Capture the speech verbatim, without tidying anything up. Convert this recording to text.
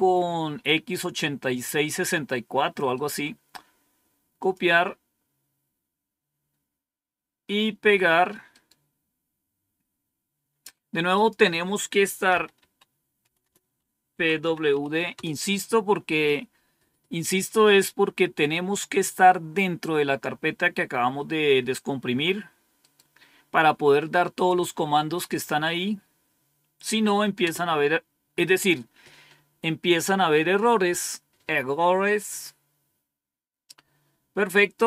con X ochenta y seis sesenta y cuatro, algo así. Copiar y pegar. De nuevo tenemos que estar P W D, insisto porque insisto es porque tenemos que estar dentro de la carpeta que acabamos de descomprimir para poder dar todos los comandos que están ahí. Si no, empiezan a haber, es decir, empiezan a haber errores, errores. Perfecto.